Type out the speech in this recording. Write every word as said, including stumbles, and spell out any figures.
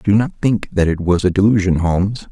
Do not think that it was a delusion, Holmes.